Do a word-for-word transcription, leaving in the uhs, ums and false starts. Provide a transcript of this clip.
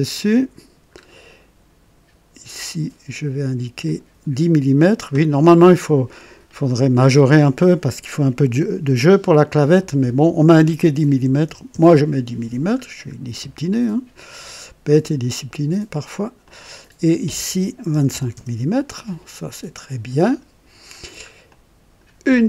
Dessus. Ici, je vais indiquer dix millimètres. Oui, normalement, il faut, faudrait majorer un peu parce qu'il faut un peu de jeu pour la clavette. Mais bon, on m'a indiqué dix millimètres. Moi, je mets dix millimètres. Je suis discipliné. Hein. Bête et discipliné, parfois. Et ici, vingt-cinq millimètres. Ça, c'est très bien. Une